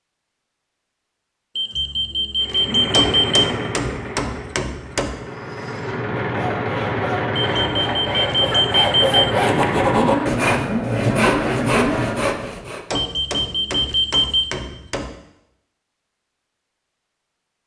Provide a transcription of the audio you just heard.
(no speech)